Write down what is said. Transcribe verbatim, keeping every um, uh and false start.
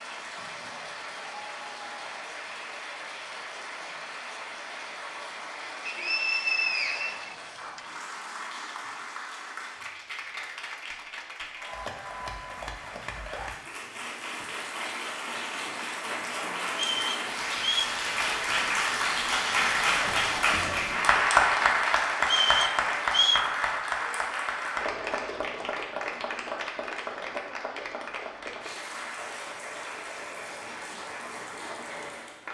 (no speech)